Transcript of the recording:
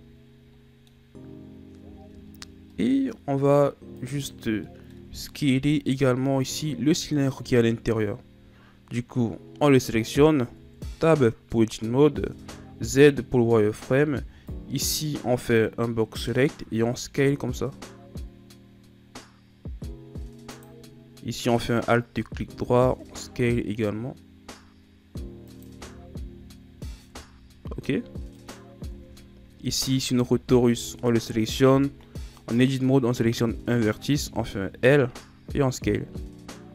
Et on va juste scaler également ici le cylindre qui est à l'intérieur. Du coup, on le sélectionne, Tab pour Edit Mode, Z pour le wireframe. Ici, on fait un box select et on scale comme ça. Ici, on fait un Alt clic droit, on scale également. Ok. Ici, sur notre torus, on le sélectionne. En Edit Mode, on sélectionne un vertice, on fait un L et on scale.